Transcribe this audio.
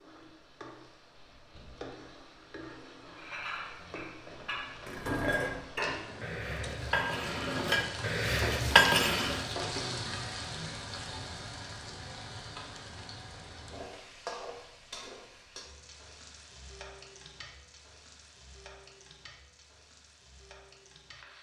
(no speech)